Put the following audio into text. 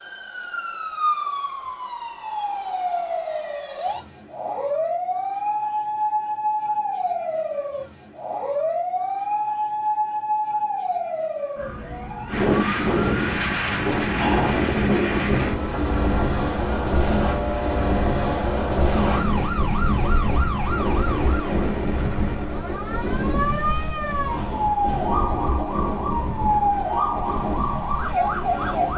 (no speech)